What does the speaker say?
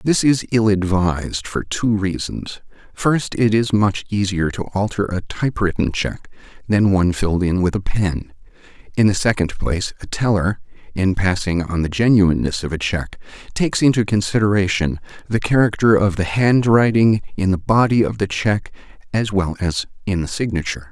This is ill-advised for 2 reasons. First, it is much easier to alter a typewritten check than one filled in with a pen. In the second place, a teller, in passing on the genuineness of a check, takes into consideration the character of the handwriting in the body of the check as well as in the signature.